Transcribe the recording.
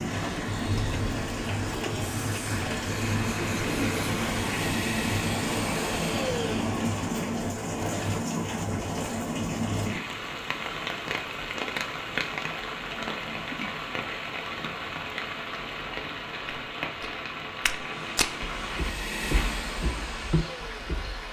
(no speech)